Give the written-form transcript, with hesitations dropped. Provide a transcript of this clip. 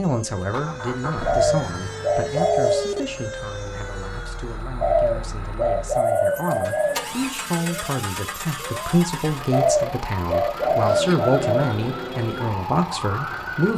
Silence, however, did not disarm, but after sufficient time had elapsed to allow the garrison to lay aside their armor, each small party attacked the principal gates of the town, while Sir Walter Raleigh and the Earl of Oxford moved